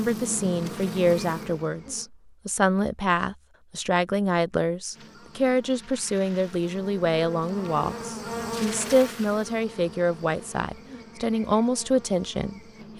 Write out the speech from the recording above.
remembered the scene for years afterwards. The sunlit path, the straggling idlers, the carriages pursuing their leisurely way along the walks, and the stiff military figure of Whiteside, standing almost to attention,